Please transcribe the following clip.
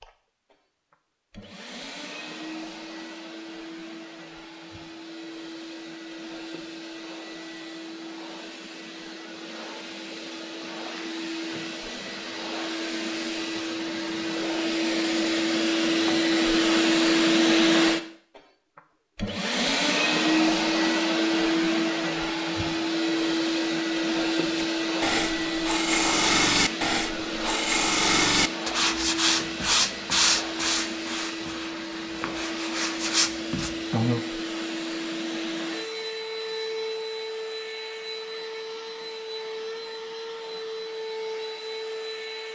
(no speech)